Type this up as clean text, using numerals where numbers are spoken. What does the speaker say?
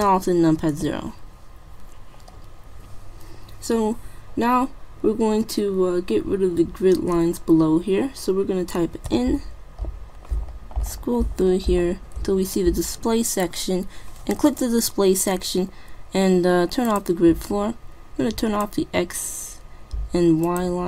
also numpad 0. So now we're going to get rid of the grid lines below here. So we're going to type in, scroll through here until we see the display section, and click the display section and turn off the grid floor. I'm going to turn off the X and Y line.